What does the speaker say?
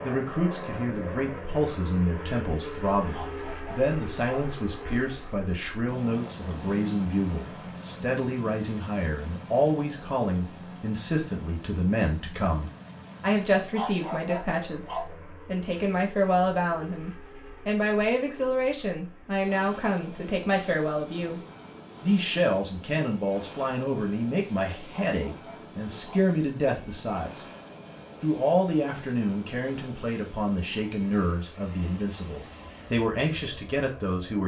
The recruits could hear the great pulses in their temples throbbing. Then the silence was pierced by the shrill notes of a brazen bugle, steadily rising higher and always calling insistently to the men to come. I have just received my dispatches and taken my farewell of Allenham, and by way of exhilaration, I am now come to take my farewell of you. These shells and cannonballs flying over me make my head ache and scare me to death besides. Through all the afternoon, Carrington played upon the shaken nerves of the Invincibles. They were anxious to get at those who were